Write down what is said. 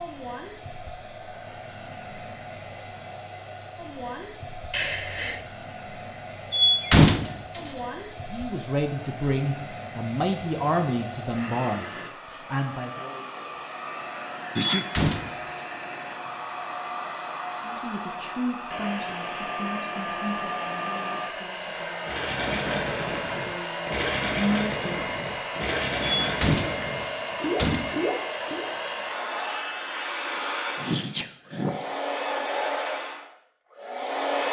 He was ready to bring a mighty army to Dunbar, and by maybe the true Spartan took much more interest in being close to God than